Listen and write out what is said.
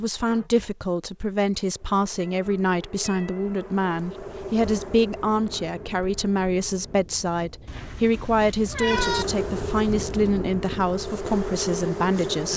It was found difficult to prevent his passing every night beside the wounded man. He had his big armchair carried to Marius's bedside. He required his daughter to take the finest linen in the house for compresses and bandages.